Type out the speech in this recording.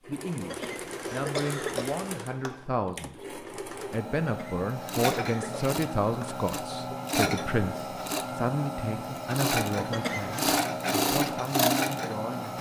The English, numbering 100,000, at Bannockburn fought against 30,000 Scots, till the prince, suddenly taking unapologetic hand,